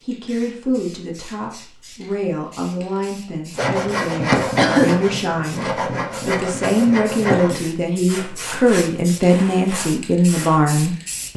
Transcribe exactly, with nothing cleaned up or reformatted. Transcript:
He carried food to the top rail of the line fence every day under shine, with the same regularity that he hurried and fed Nancy in the barn.